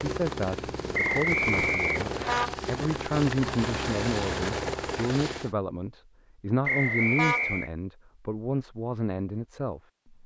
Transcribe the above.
He says that, according to Machiavelli, every transient condition of an organ, during its development, is not only a means to an end, but once was an end in itself.